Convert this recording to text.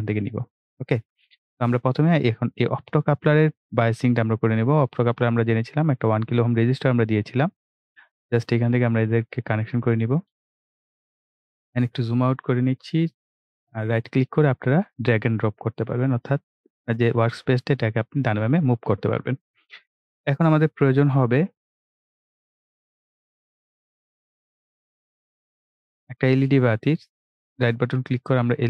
থেকে নিব। ওকে? তো আমরা প্রথমে এখন এই অপ্টো কাপলারের বায়াসিংটা আমরা করে নেব। অপ্টো কাপলার আমরা জেনেছিলাম একটা 1 কিলো ওহম রেজিস্টার আমরা দিয়েছিলাম। জাস্ট এখান থেকে আমরা এদেরকে কানেকশন করে নিব। এন্ড একটু জুম আউট করে নিচ্ছি। আর রাইট ক্লিক করে আপনারা ড্র্যাগ এন্ড ড্রপ করতে পারবেন, অর্থাৎ যে ওয়ার্ক স্পেসটা এটাকে আপনি ডানে বামে মুভ করতে পারবেন। এখন আমাদের প্রয়োজন হবে একটা এলইডি বাতির। রাইট বাটন ক্লিক করে আমরা